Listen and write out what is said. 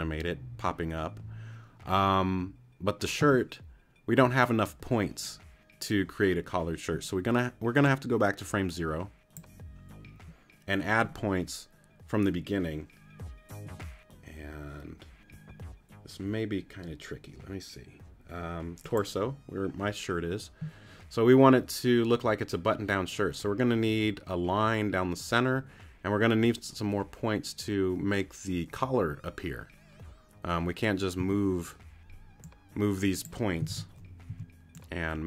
animated, popping up. But the shirt, we don't have enough points to create a collared shirt. So we're gonna have to go back to frame 0 and add points from the beginning. And this may be kind of tricky. Let me see. Torso, where my shirt is. So we want it to look like it's a button-down shirt. So we're gonna need a line down the center, and we're gonna need some more points to make the collar appear. We can't just move these points and